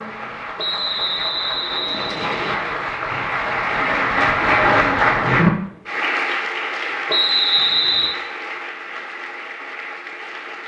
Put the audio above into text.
(no speech)